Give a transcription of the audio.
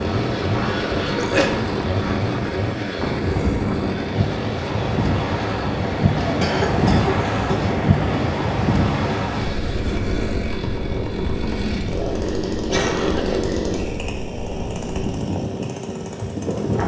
(no speech)